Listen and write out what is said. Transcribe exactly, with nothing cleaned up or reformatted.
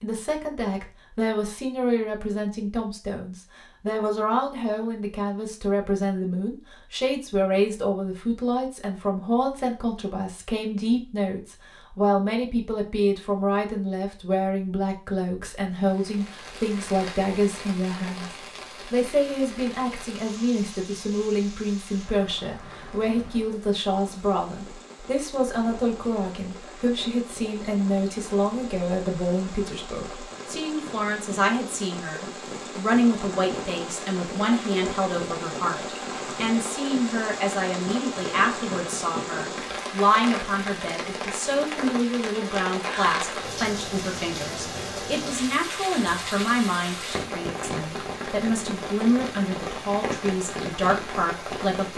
In the second act, there was scenery representing tombstones. There was a round hole in the canvas to represent the moon, shades were raised over the footlights, and from horns and contrabass came deep notes, while many people appeared from right and left wearing black cloaks and holding things like daggers in their hands. They say he has been acting as minister to some ruling prince in Persia, where he killed the Shah's brother. This was Anatol Kurakin, whom she had seen and noticed long ago at the ball in Petersburg. Seeing Florence as I had seen her, running with a white face and with one hand held over her heart, and seeing her as I immediately afterwards saw her, lying upon her bed with the so familiar little brown flask clenched with her fingers, it was natural enough for my mind to create something that must have glimmered under the tall trees of a dark park like a